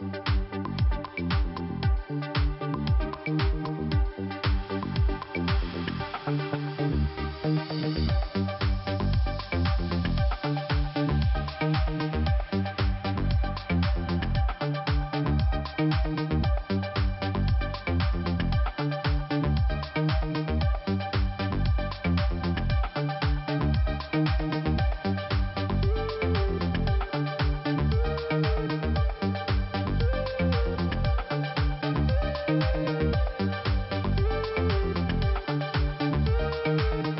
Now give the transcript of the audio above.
(no speech)